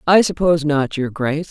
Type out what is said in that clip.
I suppose not, Your Grace.